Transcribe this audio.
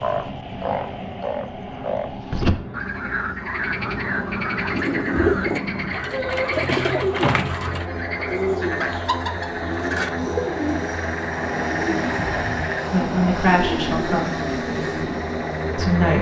When the crashes shall come tonight.